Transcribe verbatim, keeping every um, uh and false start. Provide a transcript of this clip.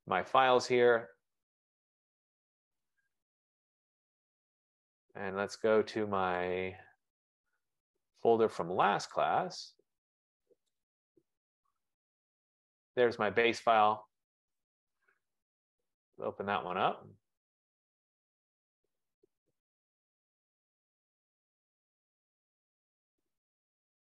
my files here. And let's go to my folder from last class. There's my base file. Open that one up.